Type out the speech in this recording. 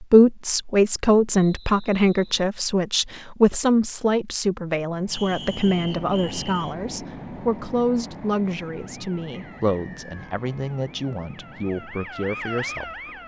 boots, waistcoats, and pocket handkerchiefs, which, with some slight superveillance, were at the command of other scholars, were closed luxuries to me. Clothes and everything that you want, you will procure for yourself.